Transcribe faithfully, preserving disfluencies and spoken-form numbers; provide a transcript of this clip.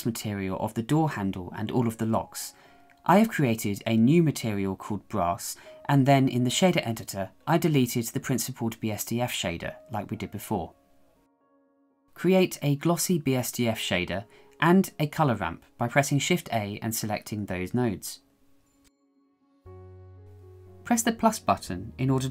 material of the door handle and all of the locks. I have created a new material called brass, and then in the shader editor I deleted the principled B S D F shader like we did before. Create a glossy B S D F shader and a colour ramp by pressing Shift A and selecting those nodes. Press the plus button in order